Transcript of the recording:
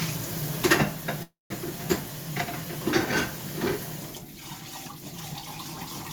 (no speech)